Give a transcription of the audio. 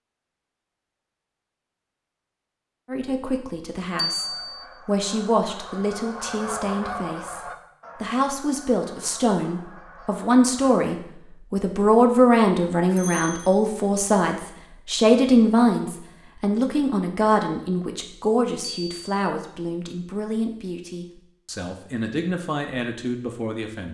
Carried her quickly to the house, where she washed the little tear-stained face. The house was built of stone, of 1 story, with a broad veranda running around all 4 sides, shaded in vines, and looking on a garden in which gorgeous-hued flowers bloomed in brilliant beauty. In a dignified attitude before the offender.